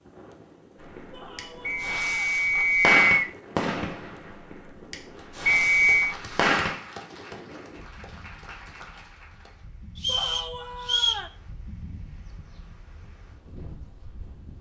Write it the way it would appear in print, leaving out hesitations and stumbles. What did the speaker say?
(no speech)